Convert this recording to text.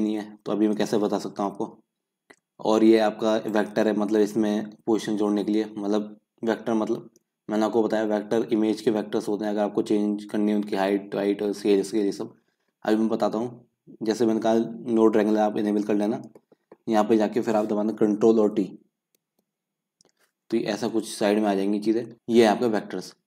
नहीं है, तो अभी मैं कैसे बता सकता हूँ आपको। और ये आपका वेक्टर है, मतलब इसमें पोजीशन जोड़ने के लिए, मतलब वेक्टर मतलब मैंने आपको बताया वेक्टर इमेज के वेक्टर्स होते हैं, अगर आपको चेंज करनी है उनकी हाइट वाइट और स्केल ये सब। अभी मैं बताता हूँ, जैसे मैंने कहा नोड रेंगल आप इनेबल कर लेना, यहाँ पे जाके फिर आप दबाना कंट्रोल और T, तो ऐसा कुछ साइड में आ जाएंगी चीज़ें। ये है आपका वेक्टर्स।